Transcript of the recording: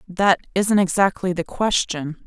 That isn't exactly the question.